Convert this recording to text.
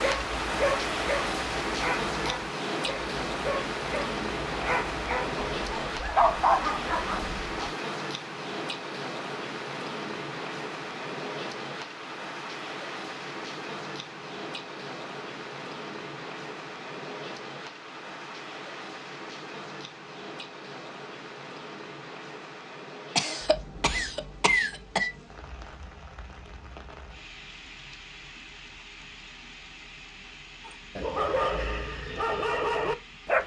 (no speech)